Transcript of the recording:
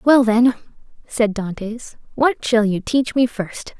"Well then," said Dantes, "what shall you teach me first?"